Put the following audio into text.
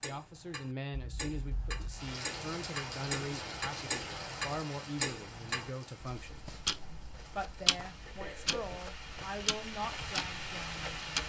The officers and men, as soon as we put to sea, turn to their gunnery practically far more eagerly than we go to functions. But there, once for all, I will not drag John into it.